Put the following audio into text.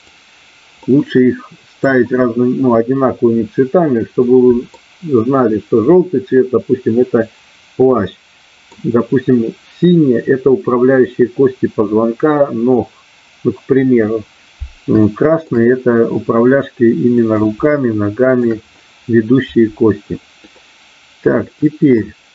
Лучше их ставить разными, одинаковыми цветами, чтобы вы знали, что желтый цвет, допустим, это плащ. Допустим, синее это управляющие кости позвонка ног, к примеру. Красный это управляющие именно руками, ногами, ведущие кости. Так, теперь